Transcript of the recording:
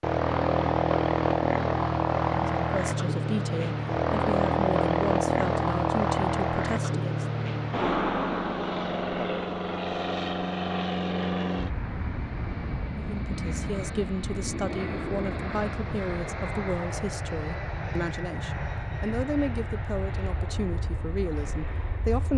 Questions of detail that we have more than once felt in our duty to protest against. The impetus he has given to the study of one of the vital periods of the world's history, imagination, and though they may give the poet an opportunity for realism, they often